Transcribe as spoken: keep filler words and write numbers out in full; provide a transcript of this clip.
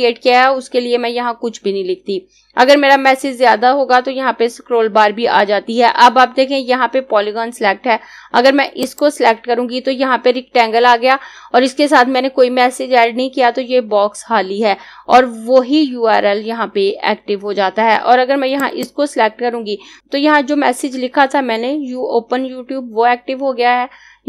Create किया है उसके लिए मैं यहाँ कुछ भी नहीं लिखती। अगर मेरा मैसेज ज्यादा होगा तो यहाँ पे स्क्रॉल बार भी आ जाती है। अब आप देखें यहाँ पे पॉलीगॉन सिलेक्ट है, अगर मैं इसको सिलेक्ट करूंगी तो यहाँ पे रेक्टेंगल आ गया और इसके साथ मैंने कोई मैसेज ऐड नहीं किया तो ये बॉक्स खाली है और वही यूआरएल यहाँ पे एक्टिव हो जाता है। और अगर मैं यहाँ इसको सिलेक्ट करूंगी तो यहाँ जो मैसेज लिखा था मैंने, यू ओपन यूट्यूब, वो एक्टिव हो गया है।